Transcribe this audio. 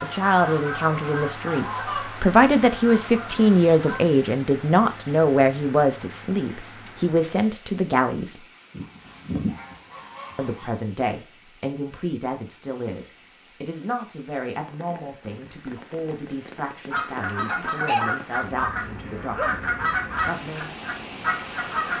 a child with encounters in the streets, provided that he was 15 years of age and did not know where he was to sleep, he was sent to the galleys of the present day, and complete as it still is. It is not a very abnormal thing to behold these fractured families pouring themselves out into the darkness.